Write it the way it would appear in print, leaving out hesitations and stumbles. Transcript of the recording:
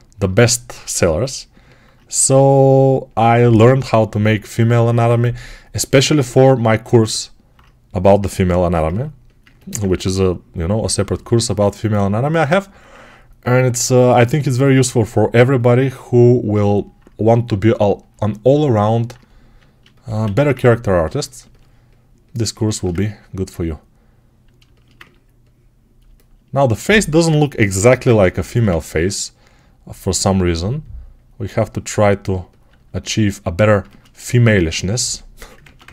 the best sellers. So I learned how to make female anatomy, especially for my course about the female anatomy, which is a separate course about female anatomy I have. And it's I think it's very useful for everybody who will want to be an all-around better character artist. This course will be good for you. Now the face doesn't look exactly like a female face for some reason. We have to try to achieve a better femalishness.